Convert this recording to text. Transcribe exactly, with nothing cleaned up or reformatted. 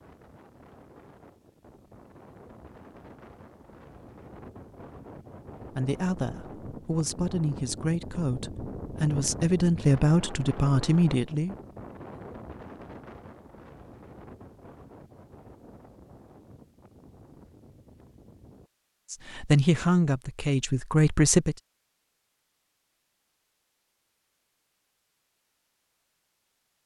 And the other, who was buttoning his greatcoat and was evidently about to depart immediately, then he hung up the cage with great precipitation.